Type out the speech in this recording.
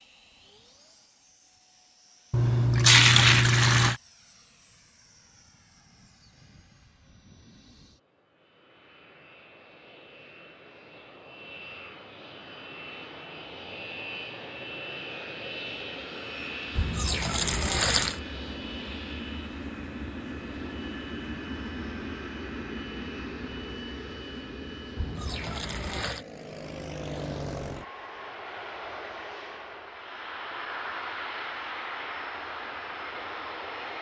(no speech)